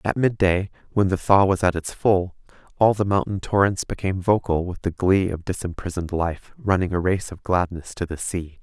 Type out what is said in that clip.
At midday, when the thaw was at its full, all the mountain torrents became vocal with the glee of disimprisoned life, running a race of gladness to the sea.